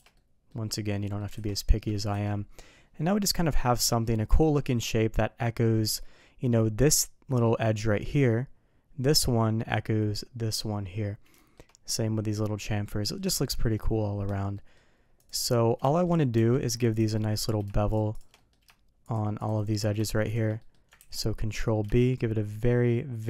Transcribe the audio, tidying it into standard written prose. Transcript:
Once again, you don't have to be as picky as I am. And now we just kind of have something, a cool looking shape that echoes, you know, this little edge right here. This one echoes this one here. Same with these little chamfers. It just looks pretty cool all around. So all I want to do is give these a nice little bevel on all of these edges right here. So Control B, give it a very